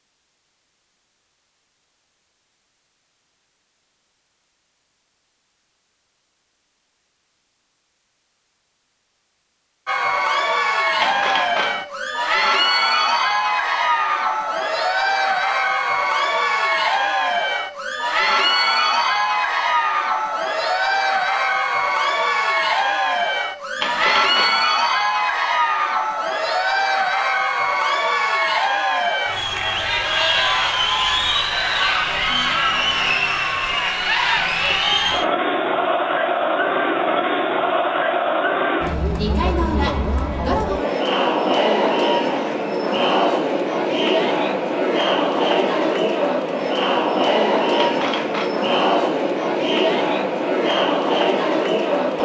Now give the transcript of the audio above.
(no speech)